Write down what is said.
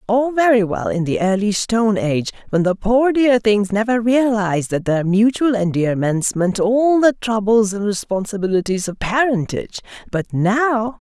All very well in the early Stone Age, when the poor dear things never realized that their mutual endearments meant all the troubles and responsibilities of parentage. But now,